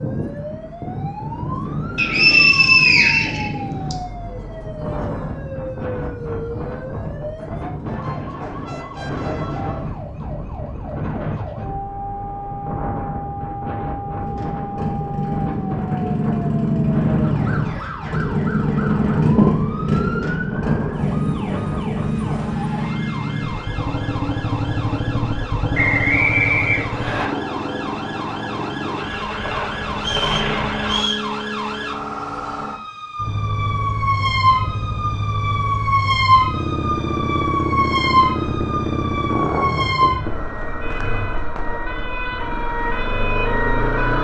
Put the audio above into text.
(no speech)